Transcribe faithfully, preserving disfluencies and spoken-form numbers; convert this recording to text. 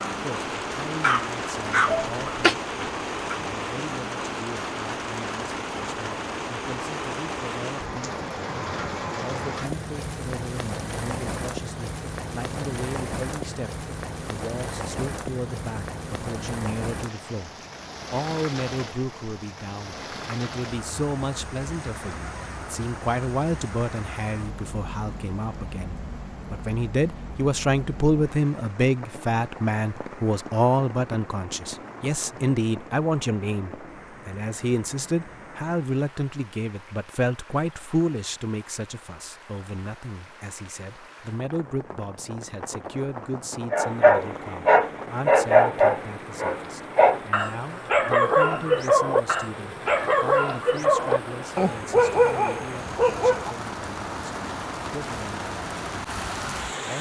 Making the way with every step, the walks sloped toward the back, approaching nearer to the floor. All Meadowbrook will be down, and it will be so much pleasanter for you. It seemed quite a while to Bert and Harry before Hal came up again. But when he did, he was trying to pull with him a big, fat man who was all but unconscious. "Yes, indeed, I want your name." And as he insisted, Hal reluctantly gave it, but felt quite foolish to make such a fuss over nothing, as he said. The Meadowbrook Bobbseys had secured good seats in the middle car. Aunt Sarah talked at the safest. And now, the locomotive whistle was tooting, calling the few stragglers and insisting on meeting at the